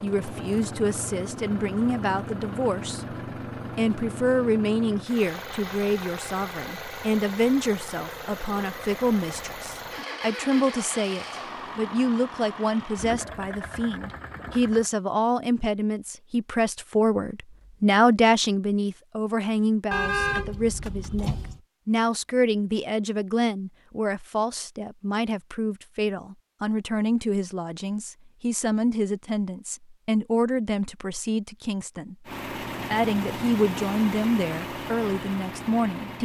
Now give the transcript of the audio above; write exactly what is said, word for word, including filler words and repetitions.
You refuse to assist in bringing about the divorce and prefer remaining here to brave your sovereign and avenge yourself upon a fickle mistress. I tremble to say it, but you look like one possessed by the fiend. Heedless of all impediments, he pressed forward, now dashing beneath overhanging boughs at the risk of his neck, now skirting the edge of a glen where a false step might have proved fatal. On returning to his lodgings, he summoned his attendants and ordered them to proceed to Kingston, adding that he would join them there early the next morning.